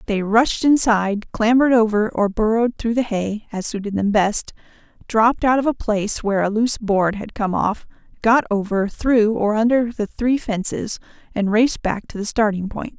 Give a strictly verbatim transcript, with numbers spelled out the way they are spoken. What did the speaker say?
They rushed inside, clambered over or burrowed through the hay, as suited them best, dropped out of a place where a loose board had come off, got over, through, or under the three fences, and raced back to the starting point.